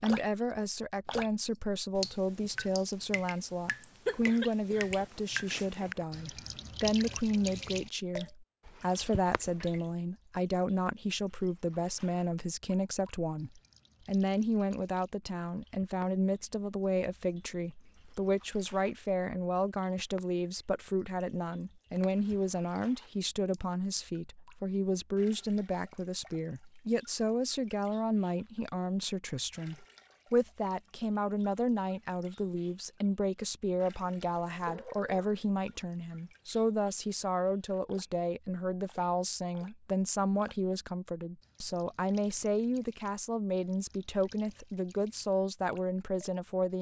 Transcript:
And ever as Sir Ector and Sir Percivale told these tales of Sir Launcelot, Queen Guenever wept as she should have died. Then the queen made great cheer. As for that, said Dame Elaine, I doubt not he shall prove the best man of his kin except one. And then he went without the town, and found in midst of the way a fig tree, the which was right fair and well garnished of leaves, but fruit had it none. And when he was unarmed he stood upon his feet, for he was bruised in the back with a spear. Yet so as Sir Galleron might, he armed Sir Tristram. With that came out another knight out of the leaves, and brake a spear upon Galahad, or ever he might turn him. So thus he sorrowed till it was day, and heard the fowls sing, then somewhat he was comforted. So I may say you the Castle of Maidens betokeneth the good souls that were in prison afore the